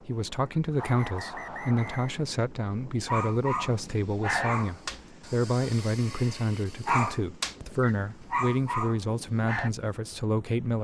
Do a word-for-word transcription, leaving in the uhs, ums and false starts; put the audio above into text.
He was talking to the Countess, and Natasha sat down beside a little chess table with Sonia, thereby inviting Prince Andrew to come too, with Werner waiting for the results of Manton's efforts to locate Miller.